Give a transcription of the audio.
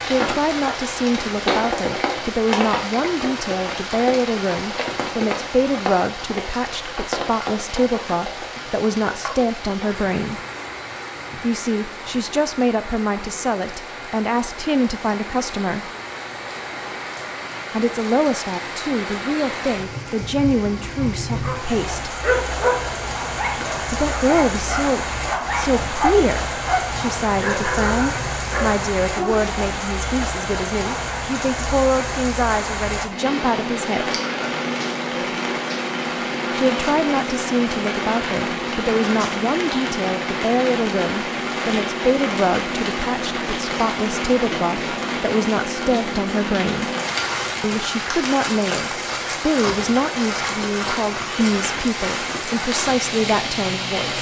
He had tried not to seem to look about him, but there was not one detail of the bare little room, from its faded rug to the patched but spotless tablecloth, that was not stamped on her brain. "You see, she's just made up her mind to sell it, and asked him to find a customer. And it's a Lowestoft, too, the real thing, the genuine, true soft paste. But that girl was so queer," she sighed with a frown. "My dear, if a word made his goose as good as new, you'd think the poor old King's eyes were ready to jump out of his head." She had tried not to seem to look about her, but there was not one detail of the bare little room, from its faded rug to the patched but spotless tablecloth, that was not stamped on her brain. Which she could not name. Billy was not used to being called "these people" in precisely that tone of voice.